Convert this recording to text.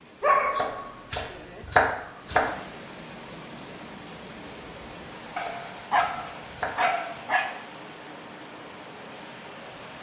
Evet.